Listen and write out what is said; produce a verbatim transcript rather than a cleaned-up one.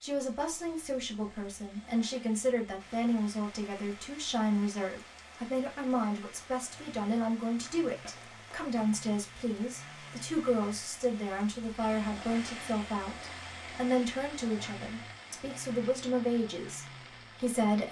She was a bustling, sociable person, and she considered that Fanny was altogether too shy and reserved. "I've made up my mind what's best to be done, and I'm going to do it. Come downstairs, please." The two girls stood there until the fire had burnt itself out, and then turned to each other. "Speaks of the wisdom of ages," he said,